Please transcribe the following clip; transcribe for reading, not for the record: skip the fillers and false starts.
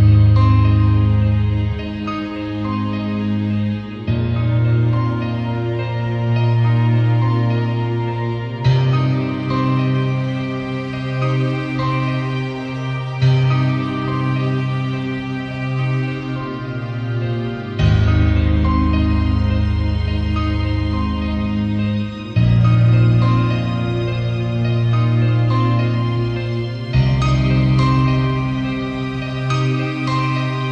(no speech)